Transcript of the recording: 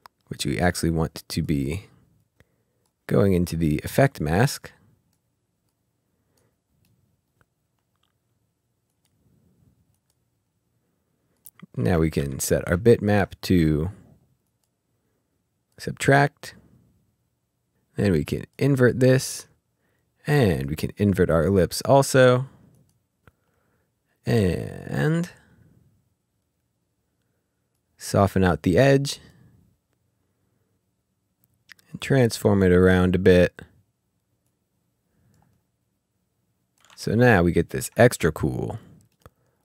which we actually want to be going into the effect mask. Now we can set our bitmap to subtract. Then we can invert this, and we can invert our ellipse also. And soften out the edge and transform it around a bit. So now we get this extra cool